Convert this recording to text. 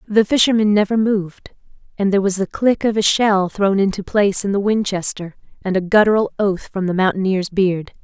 The fisherman never moved, and there was the click of a shell thrown into place in the Winchester, and a guttural oath from the mountaineer's beard.